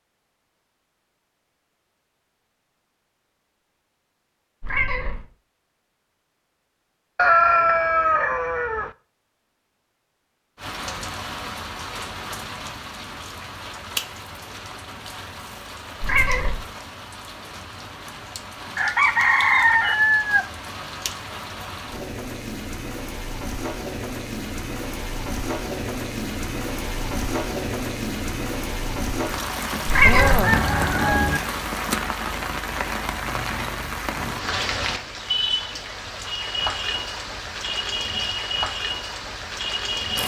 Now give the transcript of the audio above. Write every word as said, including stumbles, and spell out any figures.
(no speech)